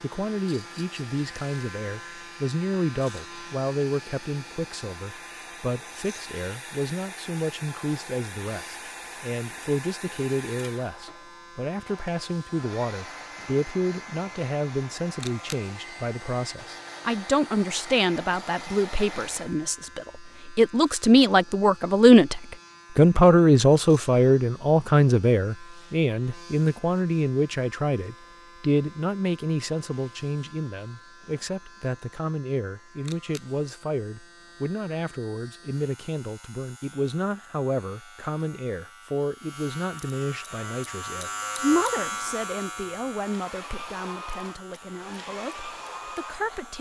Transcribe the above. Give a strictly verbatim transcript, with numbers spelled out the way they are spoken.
The quantity of each of these kinds of air was nearly doubled while they were kept in quicksilver, but fixed air was not so much increased as the rest, and phlogisticated air less, but after passing through the water, they appeared not to have been sensibly changed by the process. I don't understand about that blue paper, said Missus Biddle. It looks to me like the work of a lunatic. Gunpowder is also fired in all kinds of air, and, in the quantity in which I tried it, did not make any sensible change in them, except that the common air in which it was fired would not afterwards admit a candle to burn. It was not, however, common air, for it was not diminished by nitrous air. Mother, said Anthea when Mother put down the pen to lick an envelope, the carpet